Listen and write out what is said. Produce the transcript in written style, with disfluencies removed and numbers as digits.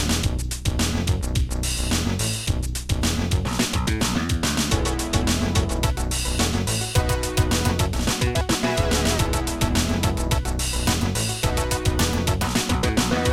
(no speech)